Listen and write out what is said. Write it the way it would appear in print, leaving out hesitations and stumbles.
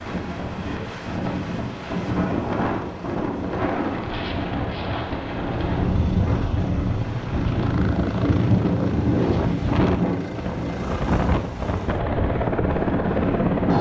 (no speech)